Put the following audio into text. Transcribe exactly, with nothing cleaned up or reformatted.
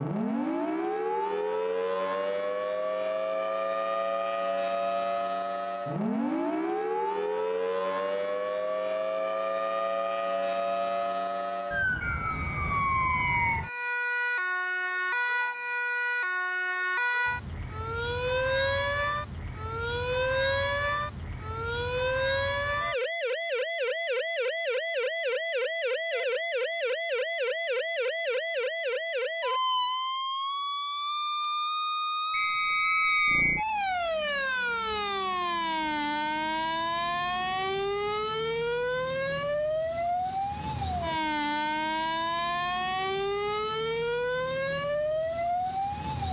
(no speech)